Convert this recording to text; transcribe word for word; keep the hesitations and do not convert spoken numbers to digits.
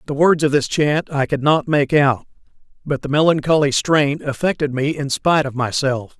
The words of this chant I could not make out, but the melancholy strain affected me in spite of myself.